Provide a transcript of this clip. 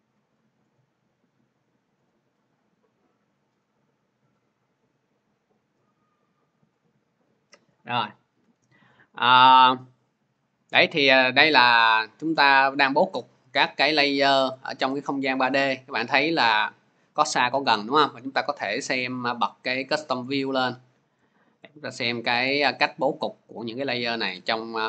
Rồi. Đấy thì đây là chúng ta đang bố cục các cái layer ở trong cái không gian 3D. Các bạn thấy là có xa có gần đúng không? Và chúng ta có thể xem bật cái custom view lên. Chúng ta xem cái cách bố cục của những cái layer này trong